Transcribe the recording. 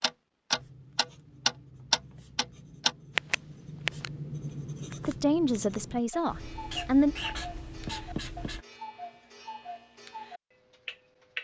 The dangers of this place are, and the